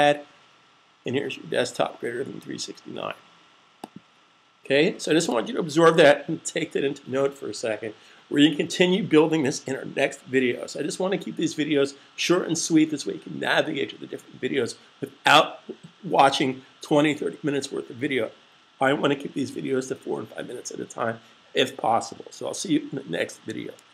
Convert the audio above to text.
and here's your desktop greater than 369. Okay, so I just want you to absorb that and take that into note for a second. We're going to continue building this in our next video. So I just want to keep these videos short and sweet. This way you can navigate to the different videos without watching 20, 30 minutes worth of video. I want to keep these videos to 4 and 5 minutes at a time if possible. So I'll see you in the next video.